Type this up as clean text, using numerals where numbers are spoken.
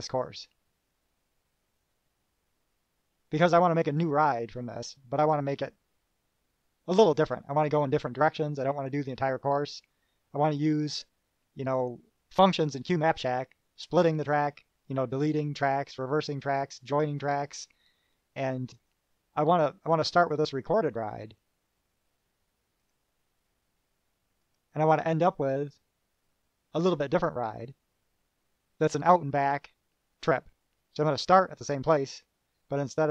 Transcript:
course. Because I want to make a new ride from this, but I want to make it a little different. I want to go in different directions. I don't want to do the entire course. I want to use, you know, functions in QMapShack, splitting the track, you know, deleting tracks, reversing tracks, joining tracks, and I want to start with this recorded ride, and I want to end up with a little bit different ride that's an out and back trip. So I'm going to start at the same place, but instead